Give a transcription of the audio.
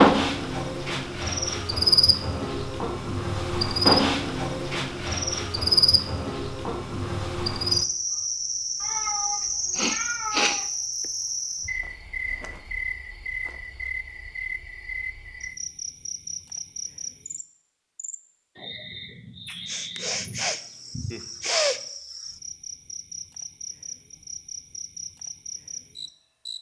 (no speech)